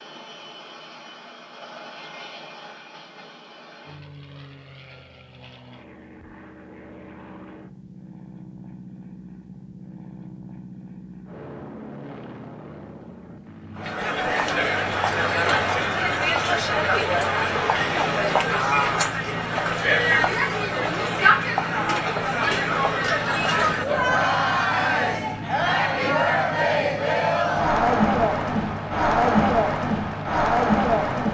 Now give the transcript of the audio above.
(no speech)